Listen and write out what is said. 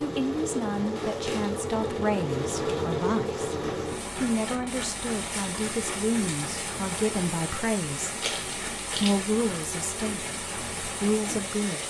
It was none that chance doth raise or vice, who never understood how deepest wounds are given by praise, nor rules of state, rules of good,